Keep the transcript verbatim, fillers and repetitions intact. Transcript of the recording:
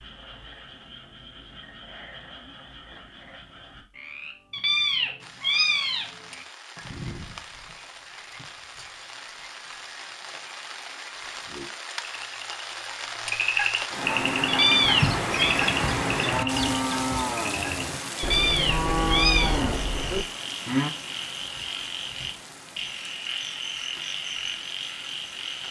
(no speech)